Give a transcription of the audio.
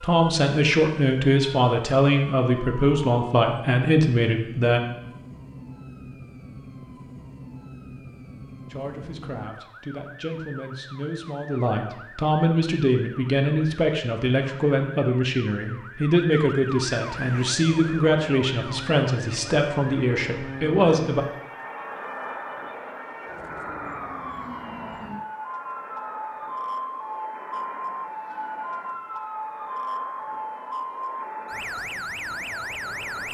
Tom sent a short note to his father telling of the proposed long flight and intimated that charge of his craft. To that gentleman's no small delight, Tom and Mr. David began an inspection of the electrical and other machinery. He did make a good descent and received the congratulation of his friends as he stepped from the airship. It was about